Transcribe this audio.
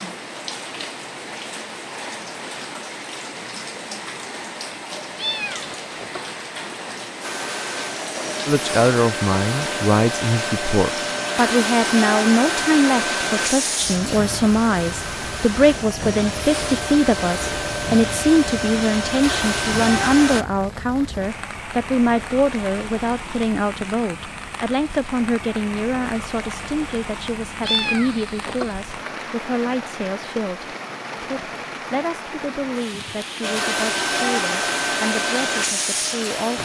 Village elder of mine writes in his report. But we had now no time left for question or surmise. The brig was within 50 feet of us, and it seemed to be her intention to run under our counter, that we might board her without putting out a boat. At length, upon her getting nearer, I saw distinctly that she was heading immediately for us, with her light sails filled. It led us to the belief that she was about to sail us, and the dredges of the crew all